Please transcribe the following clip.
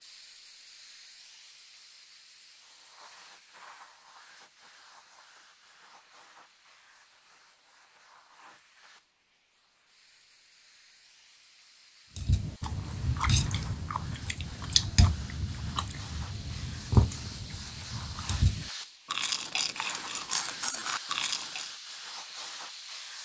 (no speech)